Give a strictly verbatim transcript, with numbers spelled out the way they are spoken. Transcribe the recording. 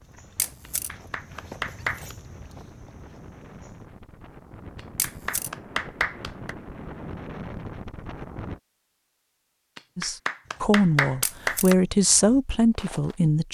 Cornwall, where it is so plentiful in the